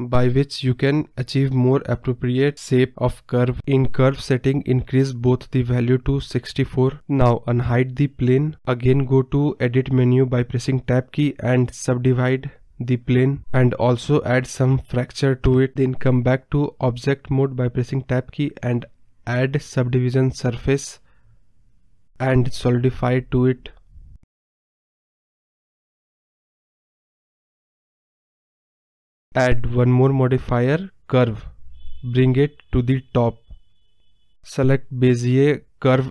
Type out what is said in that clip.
by which you can achieve more appropriate shape of curve. In curve setting, increase both the value to 64. Now unhide the plane. Again go to edit menu by pressing tab key and subdivide the plane and also add some fracture to it. Then come back to object mode by pressing tab key and add subdivision surface and solidify to it. Add one more modifier, curve. Bring it to the top. Select Bezier curve